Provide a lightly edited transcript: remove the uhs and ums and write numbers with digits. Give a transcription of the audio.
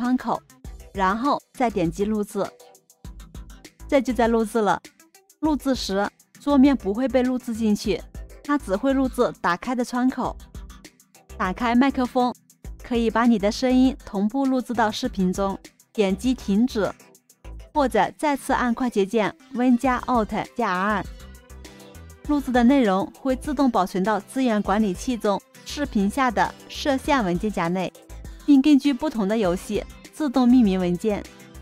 窗口，然后再点击录制。这就在录制了。录制时，桌面不会被录制进去，它只会录制打开的窗口。打开麦克风，可以把你的声音同步录制到视频中，点击停止，或者再次按快捷键 Win+Alt+R。录制的内容会自动保存到资源管理器中视频下的设现文件夹内，并根据不同的游戏自动命名文件。